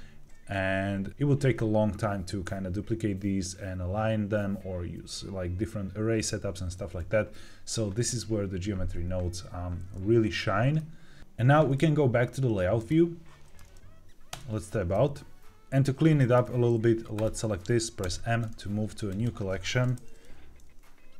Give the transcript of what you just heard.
and it will take a long time to kind of duplicate these and align them, or use like different array setups and stuff like that. So this is where the geometry nodes really shine. And now we can go back to the layout view. Let's tab out, and to clean it up a little bit, let's select this, press M to move to a new collection.